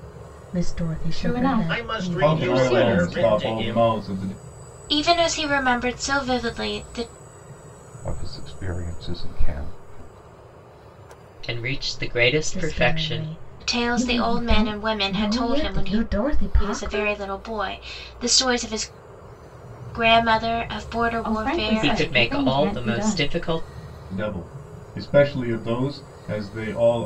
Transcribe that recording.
Miss Dorothy shook her head. I must read you a letter written to him. Even as he remembered so vividly of his experiences in camp, and reached the greatest perfection. The tales the old men and women had told him when he was a very little boy. The stories of his grandmother, of border warfare. He could make all the most difficult, especially of those, as they all